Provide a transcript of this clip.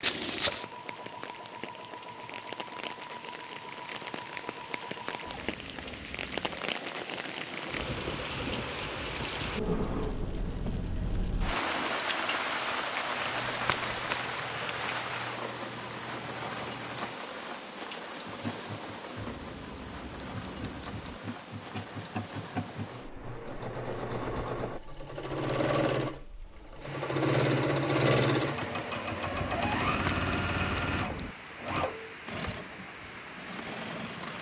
(no speech)